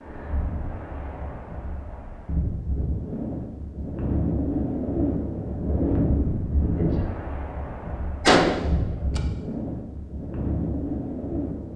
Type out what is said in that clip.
(no speech)